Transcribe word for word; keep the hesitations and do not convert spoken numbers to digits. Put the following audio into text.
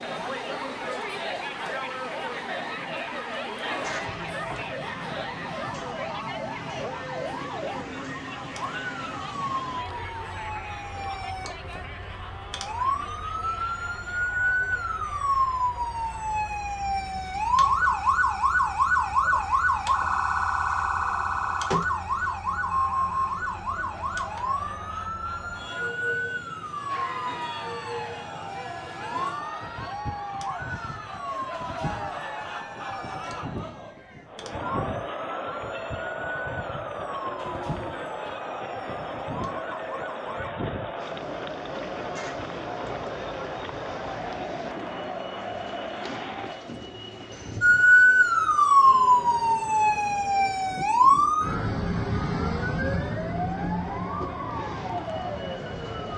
(no speech)